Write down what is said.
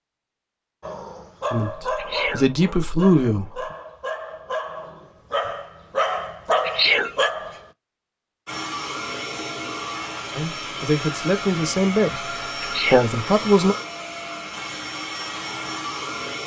Stimmt. Sehr deep Fluvio. But if it slept in the same bed, the cat was not